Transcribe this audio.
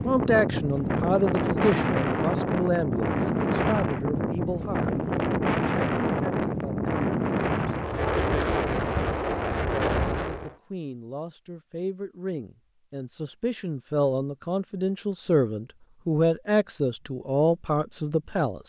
Prompt action on the part of the physician and the hospital ambulance had started her feeble heart, which had been affected by the coronavirus. The Queen lost her favorite ring, and suspicion fell on the confidential servant who had access to all parts of the palace.